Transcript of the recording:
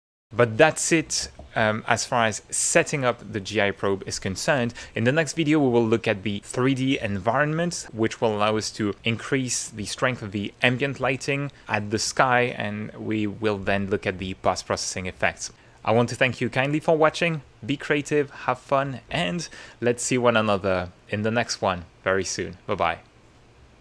But that's it as far as setting up the GI probe is concerned. In the next video, we will look at the 3D environment, which will allow us to increase the strength of the ambient lighting, add the sky, and we will then look at the post-processing effects. I want to thank you kindly for watching. Be creative, have fun, and let's see one another in the next one very soon. Bye-bye.